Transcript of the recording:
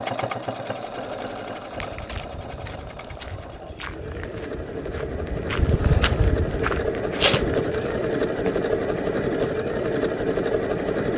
(no speech)